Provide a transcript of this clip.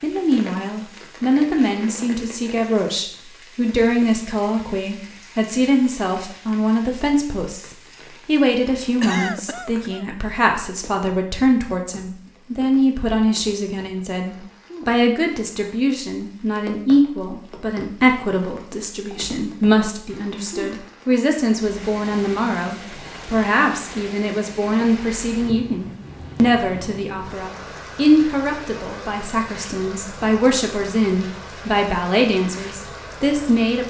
In the meanwhile, none of the men seemed to see Gavroche, who during this colloquy had seated himself on one of the fence posts. He waited a few moments, thinking that perhaps his father would turn towards him. Then he put on his shoes again and said, "By a good distribution, not an equal, but an equitable distribution, must be understood. Resistance was born on the morrow. Perhaps even it was born on the preceding evening. Never to the opera. Incorruptible by sacristans, by worshippers in, by ballet dancers. This made a